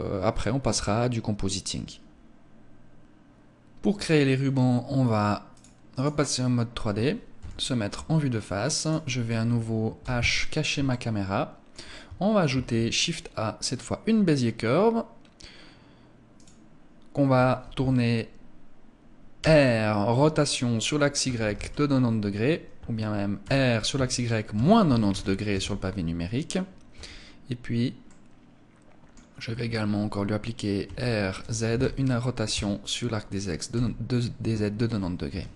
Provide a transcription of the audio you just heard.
après on passera à du compositing. Pour créer les rubans, on va repasser en mode 3D, se mettre en vue de face. Je vais à nouveau H cacher ma caméra. On va ajouter Shift A, cette fois une Bezier Curve, qu'on va tourner R, rotation sur l'axe Y de 90 degrés, ou bien même R sur l'axe Y moins 90 degrés sur le pavé numérique. Et puis, je vais également encore lui appliquer RZ, une rotation sur l'arc des Z de 90 degrés.